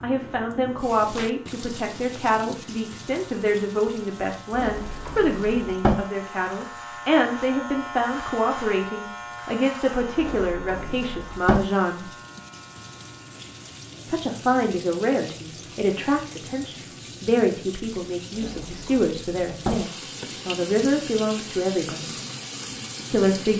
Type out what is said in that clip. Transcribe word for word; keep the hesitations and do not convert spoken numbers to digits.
I have found them cooperate to protect their cattle to the extent of their devoting the best land for the grazing of their cattle, and they have been found cooperating against a particular rapacious Mahajan. Such a find is a rarity. It attracts attention. Very few people make use of the sewers for their estate, while the river belongs to everybody. Killer figure